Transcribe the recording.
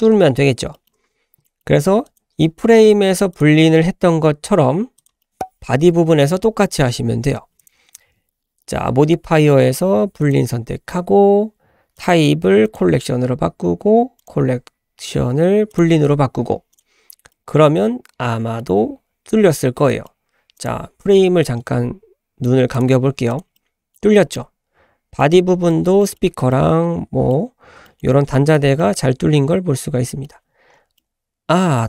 뚫으면 되겠죠. 그래서 이 프레임에서 분린을 했던 것처럼 바디 부분에서 똑같이 하시면 돼요. 자, 모디파이어에서 분린 선택하고 타입을 콜렉션으로 바꾸고 콜렉션을 분린으로 바꾸고 그러면 아마도 뚫렸을 거예요. 자, 프레임을 잠깐 눈을 감겨 볼게요. 뚫렸죠? 바디 부분도 스피커랑 뭐 이런 단자대가 잘 뚫린 걸 볼 수가 있습니다. 아,